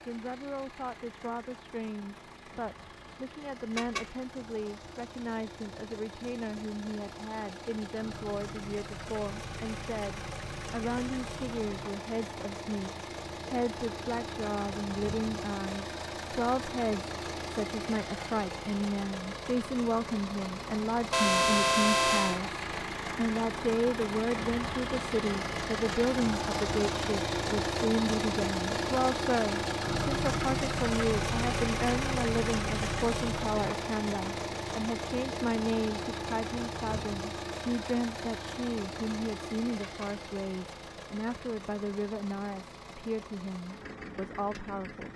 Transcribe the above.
Genzaburô thought this rather strange, but, looking at the man attentively, recognized him as a retainer whom he had in his employ the year before, and said, "Around these figures were heads of snakes, heads with black jaws and glittering eyes, 12 heads, such as might affright any man." Jason welcomed him and lodged him in the king's palace. And that day the word went through the city that the building of the great ship would soon be begun. "Well, sir, since I parted from you, I have been earning my living as a fortune teller at Kanda, and have changed my name to Kaiju Sajin." He dreamt that she, whom he had seen in the forest ways, and afterward by the river Anaris, appeared to him, was all-powerful.